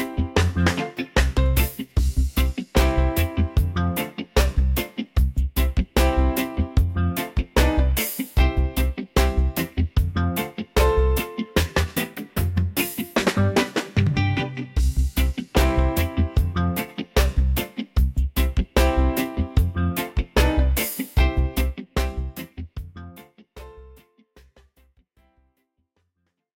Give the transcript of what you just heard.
(no speech)